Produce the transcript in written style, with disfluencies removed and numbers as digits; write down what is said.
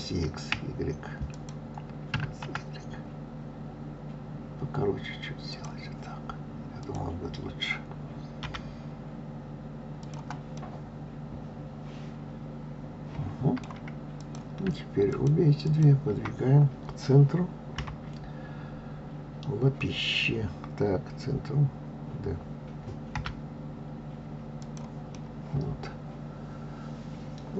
CXY. Покороче чуть сделать вот так. Я думаю, будет лучше. Угу. И теперь обе эти две подвигаем к центру лапищи. Так, к центру. Да. Вот.